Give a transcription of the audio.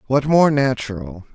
What more natural